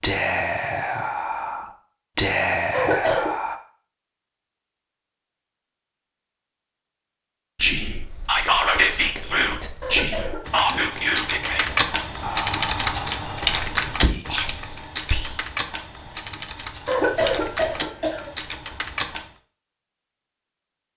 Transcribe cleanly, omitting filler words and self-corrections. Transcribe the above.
G. I got a missing fruit. G. I'll do you pick me. S. P.